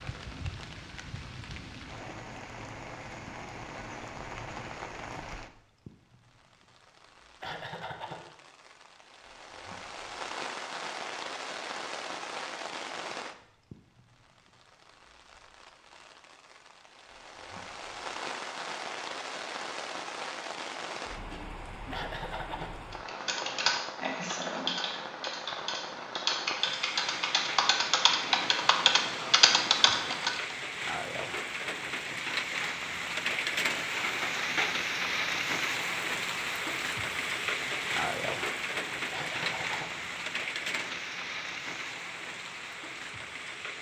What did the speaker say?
(no speech)